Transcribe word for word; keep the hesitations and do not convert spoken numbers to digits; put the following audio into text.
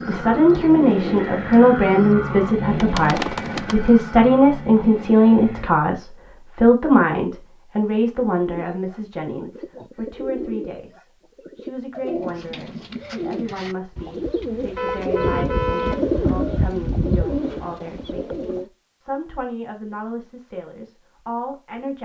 The sudden termination of Colonel Brandon's visit at the park, with his steadiness in concealing its cause, filled the mind and raised the wonder of Missus Jennings for two or three days. She was a great wonderer, as every one must be who takes a very lively interest in all the comings and goings of all their acquaintance. Some twenty of the Nautilus's sailors, all energetic